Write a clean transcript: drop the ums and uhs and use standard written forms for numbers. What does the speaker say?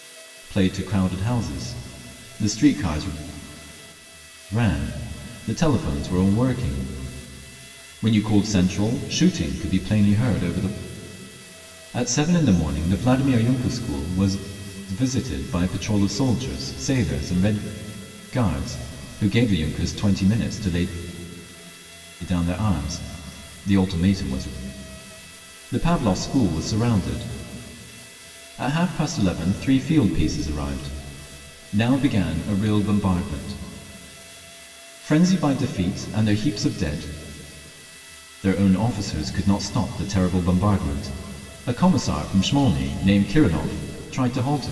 played to crowded houses. The streetcars ran. The telephones were all working. When you called Central, shooting could be plainly heard over the... At 7 in the morning, the Vladimir Juncker School was visited by a patrol of soldiers, sailors and Red Guards, who gave the Junkers 20 minutes to lay down their arms. The ultimatum was... The Pavlov school was surrounded. At 11:30, 3 field pieces arrived. Now began a real bombardment. Frenzied by defeat and their heaps of dead, their own officers could not stop the terrible bombardment. A commissar from Smolny named Kirillov tried to halt it.